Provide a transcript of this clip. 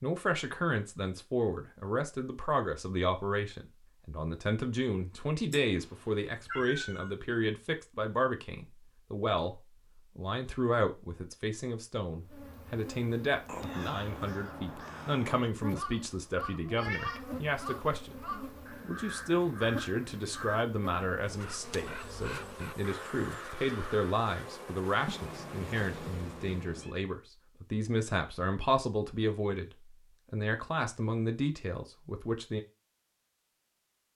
No fresh occurrence thenceforward arrested the progress of the operation, and on the 10th of June, 20 days before the expiration of the period fixed by Barbicane, the well, lined throughout with its facing of stone, had attained the depth of 900 feet. None coming from the speechless deputy governor, he asked a question. Would you still venture to describe the matter as a mistake, sir? It is true, paid with their lives for the rashness inherent in these dangerous labors. But these mishaps are impossible to be avoided, and they are classed among the details with which the